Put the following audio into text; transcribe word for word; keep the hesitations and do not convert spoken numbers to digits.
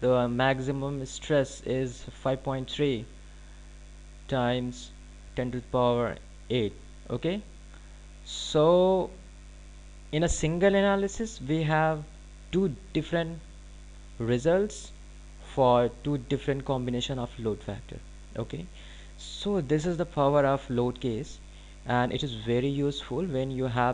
the maximum stress is five point three times ten to the power eight. Okay, so in a single analysis we have two different results for two different combination of load factor. Okay, so this is the power of load case, and it is very useful when you have